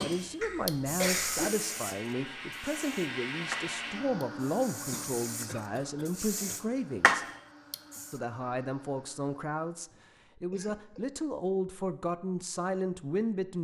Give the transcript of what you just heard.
but instead of my malice satisfying me, it presently released a storm of long-controlled desires and imprisoned cravings. To the high them Folkestone crowds, it was a little old, forgotten, silent, wind-bitten